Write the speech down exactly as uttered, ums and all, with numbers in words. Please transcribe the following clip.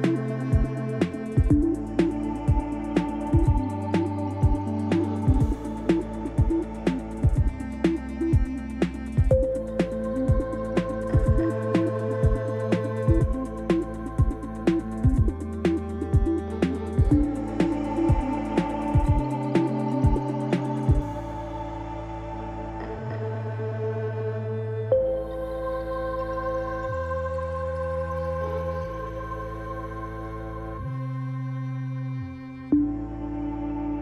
(no speech)